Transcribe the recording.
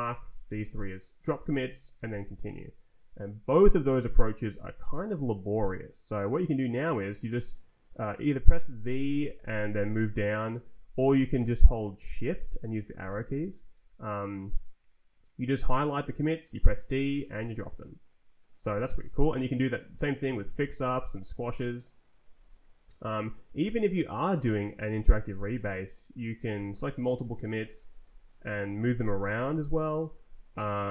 mark these three as drop commits and then continue. And both of those approaches are kind of laborious. So what you can do now is you just either press V and then move down, or you can just hold Shift and use the arrow keys. You just highlight the commits, you press D, and you drop them. So that's pretty cool. And you can do that same thing with fix-ups and squashes. Even if you are doing an interactive rebase, you can select multiple commits and move them around as well.